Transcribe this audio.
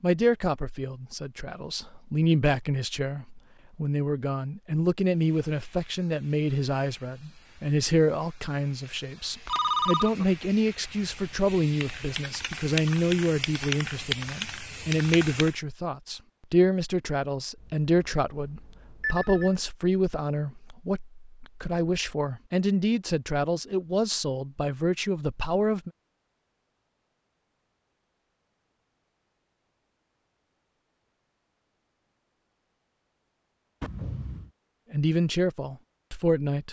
"My dear Copperfield," said Traddles, leaning back in his chair, when they were gone, and looking at me with an affection that made his eyes red, and his hair all kinds of shapes, "I don't make any excuse for troubling you with business, because I know you are deeply interested in it, and it may divert your thoughts. Dear Mr. Traddles, and dear Trotwood, Papa once free with honor, what could I wish for?" And indeed, said Traddles, it was sold by virtue of the power of and even cheerful. Fortnight.